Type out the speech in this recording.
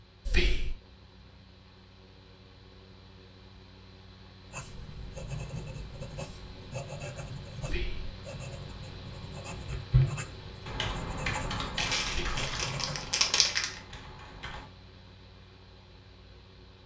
V.